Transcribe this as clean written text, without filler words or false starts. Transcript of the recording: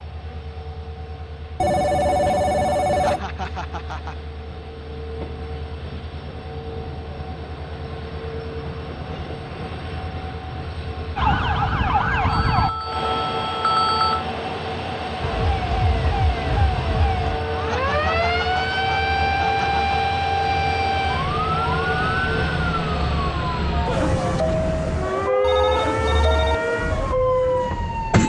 (no speech)